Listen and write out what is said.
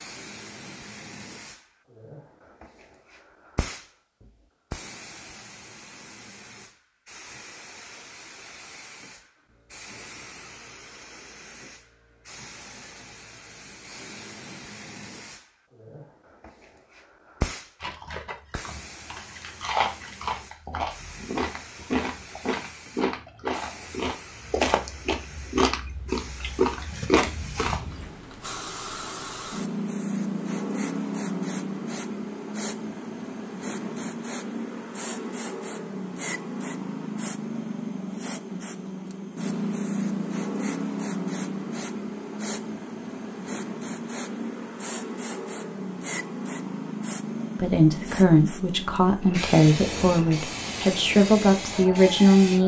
Into the current, which caught and carried it forward, had shriveled up the original knee